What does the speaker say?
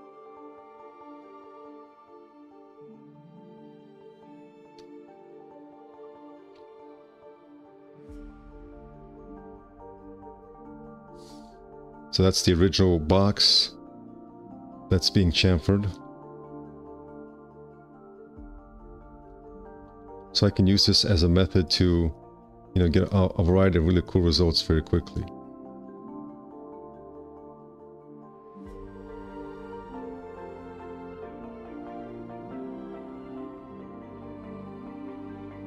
So that's the original box that's being chamfered. So I can use this as a method to, you know, get a variety of really cool results very quickly.